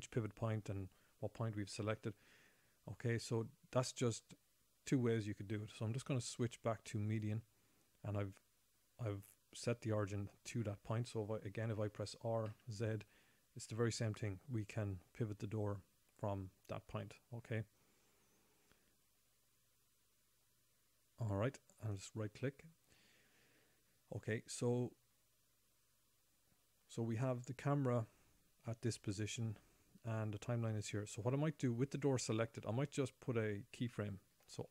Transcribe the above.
each pivot point and what point we've selected. Okay, so that's just 2 ways you could do it. So I'm just going to switch back to median, and I've set the origin to that point. So if I press RZ, it's the very same thing. We can pivot the door from that point. Okay. All right, I'll just right click. Okay, so we have the camera at this position and the timeline is here. So what I might do with the door selected, I might just put a keyframe. So